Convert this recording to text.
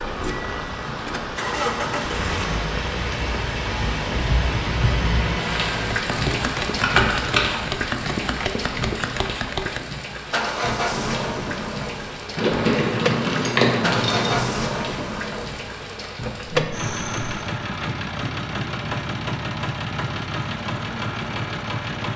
(no speech)